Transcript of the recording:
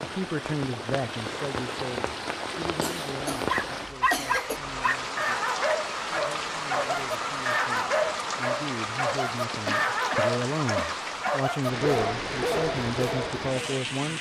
keeper turned his back and said he said he was indeed, he heard nothing. They were alone, watching the door, and Sultan begged us to call forth one